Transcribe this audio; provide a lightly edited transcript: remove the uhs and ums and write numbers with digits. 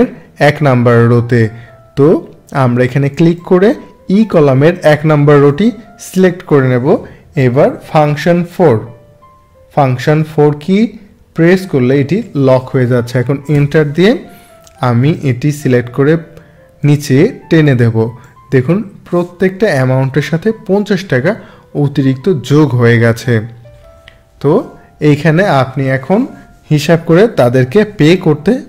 1 number রোতে। তো আমরা এখানে ক্লিক করে ই কলামের 1 নাম্বার রোটি সিলেক্ট করে নেব। এবার ফাংশন 4 কি প্রেস করলে এটি লক হয়ে যাচ্ছে। এখন এন্টার দিয়ে আমি এটি সিলেক্ট করে নিচে টেনে দেব। দেখুন প্রত্যেকটা অ্যামাউন্টের সাথে 50 টাকা অতিরিক্ত যোগ হয়ে গেছে। তো এইখানে আপনি এখন হিসাব করে তাদেরকে পে করতে